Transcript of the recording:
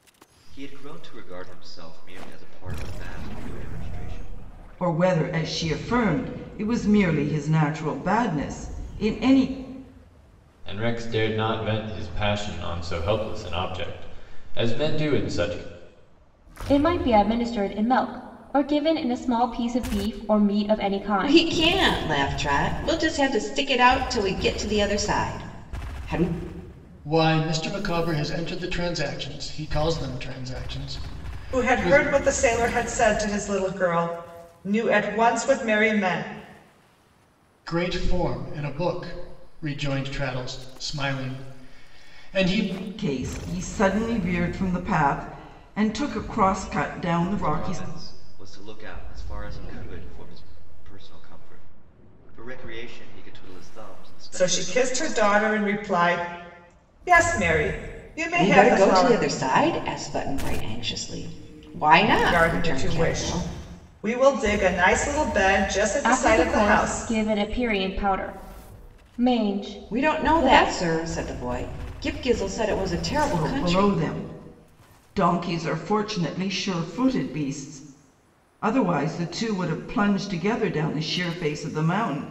He had grown to regard himself merely as a part of the vast new administration. Or whether, as she affirmed, it was merely his natural badness. In any... And Rex dared not vent his passion on so helpless an object, as men do in such... It might be administered in milk, or given in a small piece of beef or meat of any kind. We can't, laughed Trot. We'll just have to stick it out till we get to the other side. Why, Mr. Micawber has entered the transactions. He calls them transactions. Who had heard what the sailor had said to his little girl, knew at once what Mary meant. Great form in a book, rejoined Traddles, smiling. And he... Case, he suddenly veered from the path and took a cross-cut down the rocky... was to look out as far as he could for his personal comfort. For recreation, he could twiddle his thumbs and so she kissed her daughter and replied, "Yes, Mary, you may have the flower." You better go to the other side? asked Button-Bright anxiously. Why not? Garden, if you wish. We will dig a nice little bed just at the side of the house. Give it a Purian powder. Mange. We don't know that, sir, said the boy. Gip-Gizzle said it was a terrible country. Below them. Donkeys are fortunately sure-footed beasts. Otherwise, the two would have plunged together down the sheer face of the mountain.